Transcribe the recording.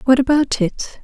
What about it?